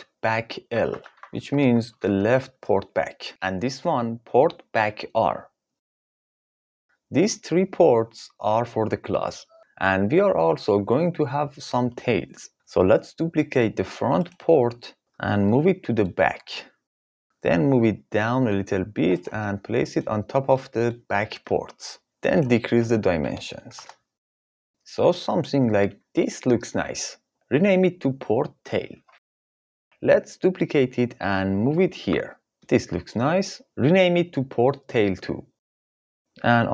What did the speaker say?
back L, which means the left port back, and this one port back R. These 3 ports are for the class, and we are also going to have some tails. So let's duplicate the front port and move it to the back. Then move it down a little bit and place it on top of the back ports. Then decrease the dimensions. So something like this looks nice. Rename it to port tail. Let's duplicate it and move it here. This looks nice. Rename it to port tail 2. And